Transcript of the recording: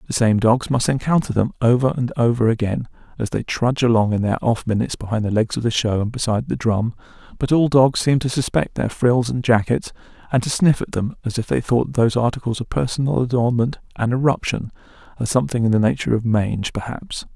The same dogs must encounter them over and over again as they trudge along in their off minutes behind the legs of the show and beside the drum, but all dogs seem to suspect their frills and jackets and to sniff at them as if they thought those articles of personal adornment an eruption, or something in the nature of mange perhaps.